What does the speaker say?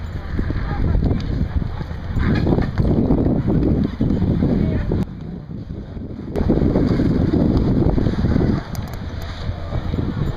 (no speech)